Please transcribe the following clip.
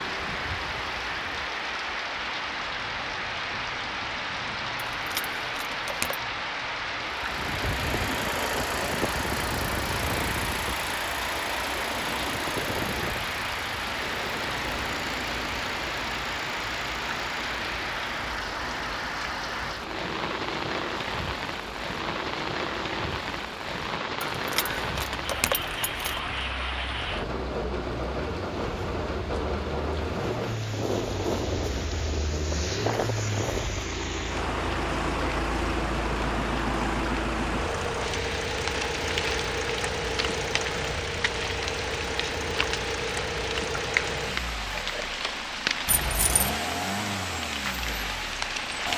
(no speech)